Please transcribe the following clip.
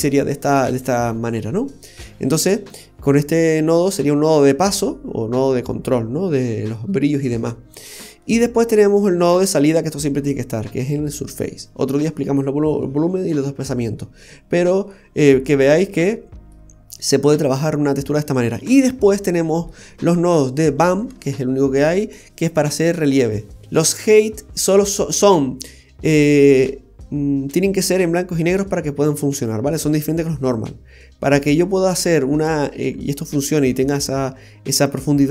sería de esta manera, ¿no? Entonces, con este nodo sería un nodo de paso o nodo de control, ¿no? De los brillos y demás. Y después tenemos el nodo de salida, que esto siempre tiene que estar, que es en el surface. Otro día explicamos el volumen y los desplazamientos. Pero que veáis que se puede trabajar una textura de esta manera. Y después tenemos los nodos de bump, que es el único que hay, que es para hacer relieve. Los height solo tienen que ser en blancos y negros para que puedan funcionar, ¿vale? Son diferentes que los normal. Para que yo pueda hacer y esto funcione y tenga esa profundidad